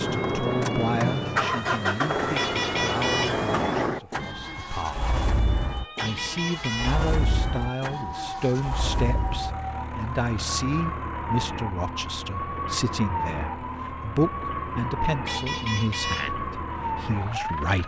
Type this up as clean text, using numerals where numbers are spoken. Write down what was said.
tall wire shooting leafless and flowery branches across the path. I see the narrow stile with stone steps, and I see Mr. Rochester sitting there, a book and a pencil in his hand. He is writing.